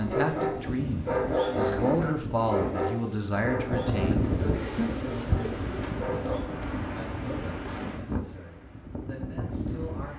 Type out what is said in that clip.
fantastic dreams, this vulgar folly that he will desire to retain. Simply that men still are